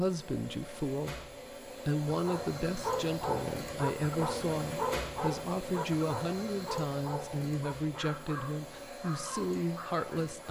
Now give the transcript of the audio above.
husband, you fool, and one of the best gentlemen I ever saw, has offered you 100 times, and you have rejected him, you silly, heartless,